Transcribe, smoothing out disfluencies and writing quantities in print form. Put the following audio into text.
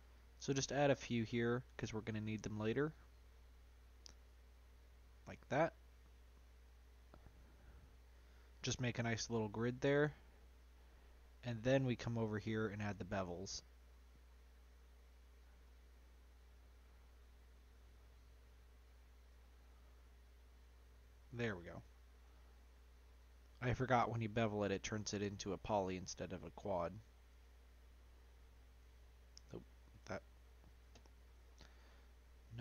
So just add a few here because we're going to need them later. Like that. Just make a nice little grid there. And then we come over here and add the bevels. There we go. I forgot when you bevel it, it turns it into a poly instead of a quad.